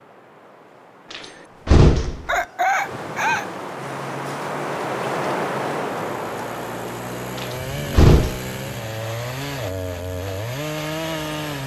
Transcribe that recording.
(no speech)